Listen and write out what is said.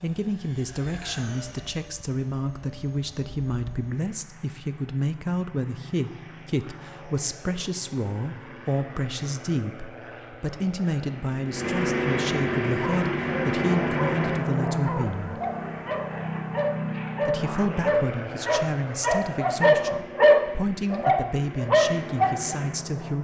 In giving him this direction, Mr. Chexter remarked that he wished that he might be blessed if he could make out whether Kit was precious raw or precious deep, but intimated by a distrustful shake of the head that he inclined to the latter opinion. But he fell backward in his chair in a state of exhaustion, pointing at the baby and shaking his sides till he